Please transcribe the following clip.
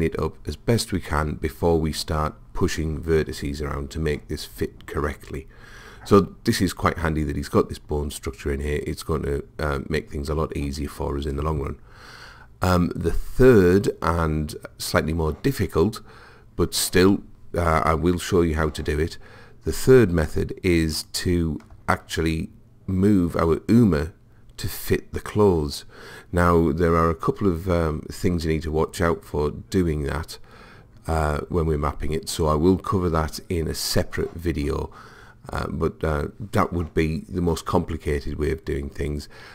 it up as best we can before we start pushing vertices around to make this fit correctly. So this is quite handy that he's got this bone structure in here. It's going to make things a lot easier for us in the long run. The third and slightly more difficult, but still I will show you how to do it. The third method is to actually move our UMA to fit the clothes. Now there are a couple of things you need to watch out for doing that when we're mapping it, so I will cover that in a separate video. But that would be the most complicated way of doing things.